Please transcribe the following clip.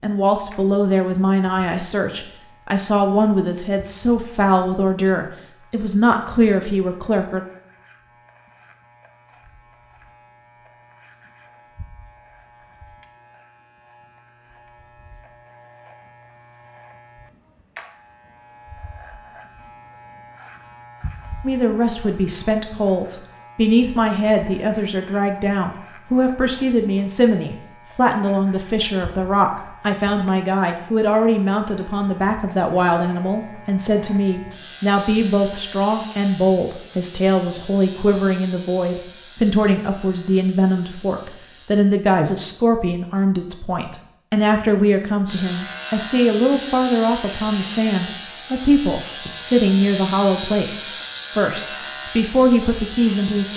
and whilst below there with mine eye I search, I saw one with his head so foul with ordure, it was not clear if he were clerk or... me the rest would be spent coals. Beneath my head the others are dragged down, who have preceded me in simony. Flattened along the fissure of the rock, I found my guide, who had already mounted upon the back of that wild animal, and said to me, "Now be both strong and bold." His tail was wholly quivering in the void, contorting upwards the envenomed fork, that in the guise of scorpion armed its point. And after we are come to him, I see a little farther off upon the sand, a people, sitting near the hollow place. First, before he put the keys into his